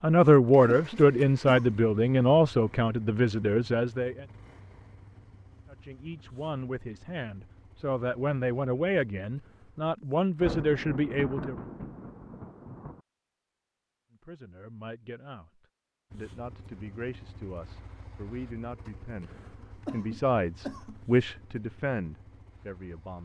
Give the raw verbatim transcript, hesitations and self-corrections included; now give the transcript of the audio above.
Another warder stood inside the building and also counted the visitors as they entered, touching each one with his hand, so that when they went away again, not one visitor should be able to. The prisoner might get out. It not to be gracious to us, for we do not repent, and besides, wish to defend every abomination.